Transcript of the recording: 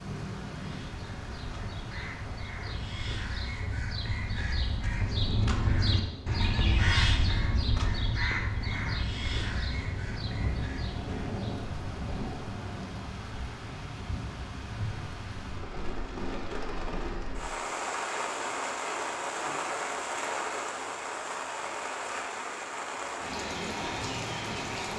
(no speech)